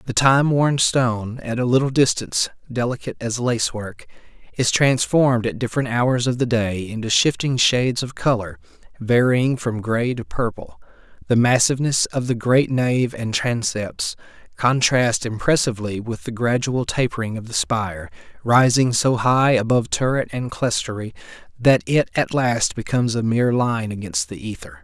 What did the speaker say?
The time-worn stone, at a little distance, delicate as lacework, is transformed at different hours of the day into shifting shades of color, varying from gray to purple. The massiveness of the great nave and transepts contrast impressively with the gradual tapering of the spire, rising so high above turret and clerestory that it at last becomes a mere line against the ether.